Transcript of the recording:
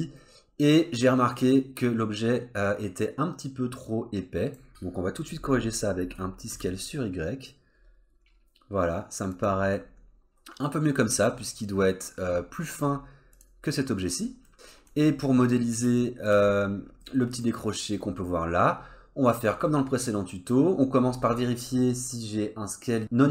Et j'ai remarqué que l'objet était un petit peu trop épais. Donc on va tout de suite corriger ça avec un petit scale sur Y. Voilà, ça me paraît un peu mieux comme ça, puisqu'il doit être plus fin que cet objet-ci. Et pour modéliser le petit décroché qu'on peut voir là, on va faire comme dans le précédent tuto. On commence par vérifier si j'ai un scale non